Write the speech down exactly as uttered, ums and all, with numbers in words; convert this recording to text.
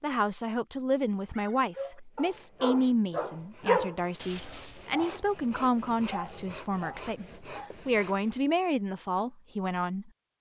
"The house I hope to live in with my wife, Miss Amy Mason," answered Darcy, and he spoke in calm contrast to his former excitement. "We are going to be married in the fall," he went on.